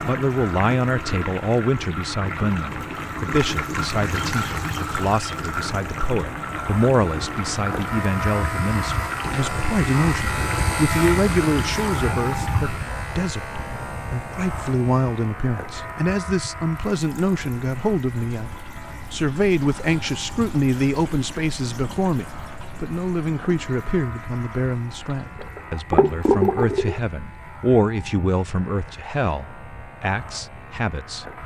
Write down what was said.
Butler will lie on our table all winter beside Bunyan, the bishop beside the tinker, the philosopher beside the poet, the moralist beside the evangelical minister. It was quite emotional, with the irregular shores of Earth, but desert, and frightfully wild in appearance. And as this unpleasant notion got hold of me, I surveyed with anxious scrutiny the open spaces before me, but no living creature appeared upon the barren strand. As Butler, from earth to heaven, or, if you will, from earth to hell, acts, habits,